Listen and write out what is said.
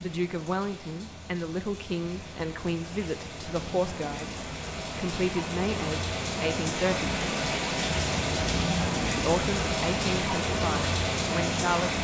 The Duke of Wellington and the little King and Queen's visit to the Horse Guards, completed May 8, 1830. The autumn of 1825, when Charlotte